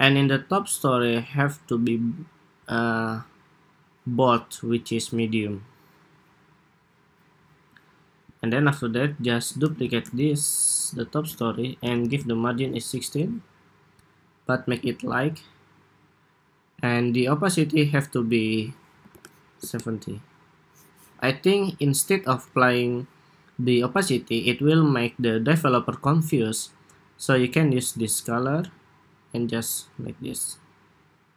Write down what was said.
and in the top story have to be bold, which is medium. And then after that, just duplicate this, the top story, and give the margin is 16, but make it light, and the opacity have to be 70. I think instead of applying the opacity, it will make the developer confused, so you can use this color and just like this.